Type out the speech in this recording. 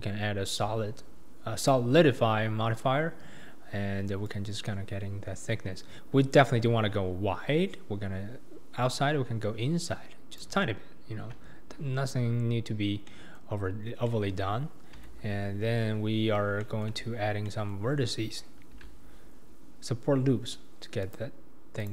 can add a solidify modifier, and we can just kind of getting that thickness. We definitely don't want to go wide. We're gonna outside. We can go inside, just tiny bit. You know, nothing need to be overly done. And then we are going to adding some vertices, support loops to get that